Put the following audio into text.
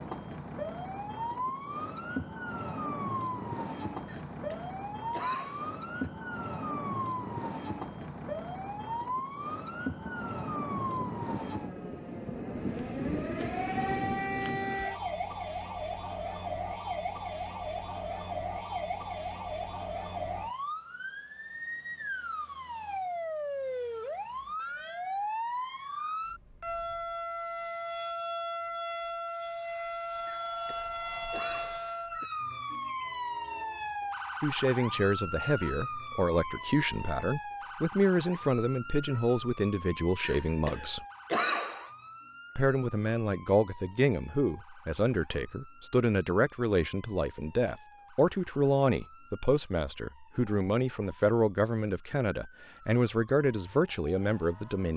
Two shaving chairs of the heavier, or electrocution pattern, with mirrors in front of them and pigeonholes with individual shaving mugs. Paired him with a man like Golgotha Gingham who, as Undertaker, stood in a direct relation to life and death, or to Trelawney, the postmaster, who drew money from the federal government of Canada and was regarded as virtually a member of the Dominion.